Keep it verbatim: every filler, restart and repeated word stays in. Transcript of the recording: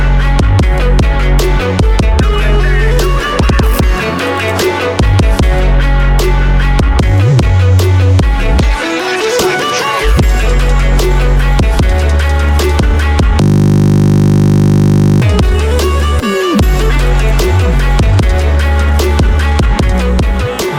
(no speech)